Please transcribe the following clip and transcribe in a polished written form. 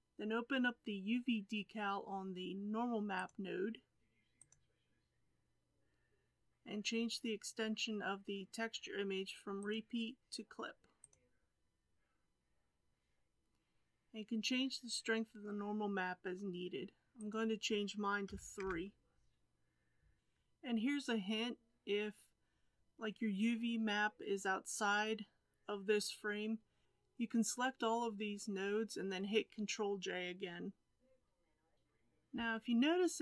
Then open up the UV decal on the normal map node and change the extension of the texture image from repeat to clip. And you can change the strength of the normal map as needed. I'm going to change mine to 3. And here's a hint: if like your UV map is outside of this frame, you can select all of these nodes and then hit Ctrl J again. Now if you notice